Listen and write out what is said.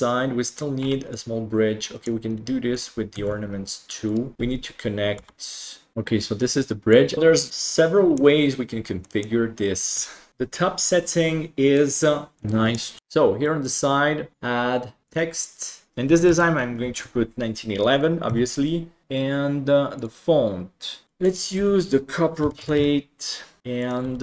side, we still need a small bridge. Okay, we can do this with the ornaments too. We need to connect. Okay, so this is the bridge. There's several ways we can configure this. The top setting is nice. So here on the side, add text. In this design, I'm going to put 1911, obviously, and the font. Let's use the copper plate and